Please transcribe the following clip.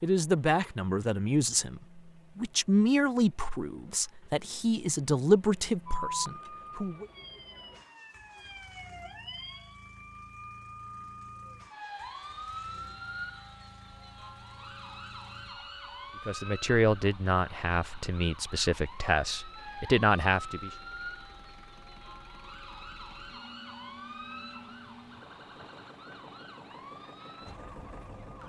It is the back number that amuses him, which merely proves that he is a deliberative person who... Because the material did not have to meet specific tests. It did not have to be...